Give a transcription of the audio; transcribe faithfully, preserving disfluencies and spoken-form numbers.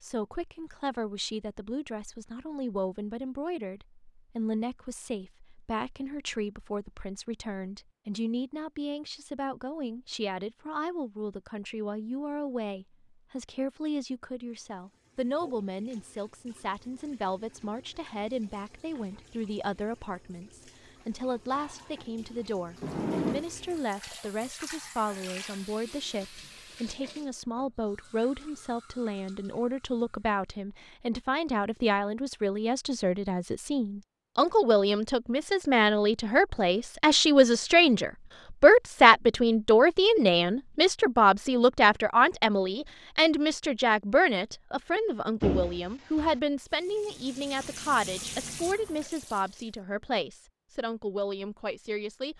So quick and clever was she that the blue dress was not only woven but embroidered, and Lineik was safe back in her tree before the prince returned. "And you need not be anxious about going," she added, "for I will rule the country while you are away, as carefully as you could yourself." The noblemen in silks and satins and velvets marched ahead, and back they went through the other apartments, until at last they came to the door. The minister left the rest of his followers on board the ship, and taking a small boat rowed himself to land in order to look about him and to find out if the island was really as deserted as it seemed. Uncle William took Missus Manily to her place, as she was a stranger. Bert sat between Dorothy and Nan, Mister Bobbsey looked after Aunt Emily, and Mister Jack Burnett, a friend of Uncle William, who had been spending the evening at the cottage, escorted Missus Bobbsey to her place. Said Uncle William quite seriously,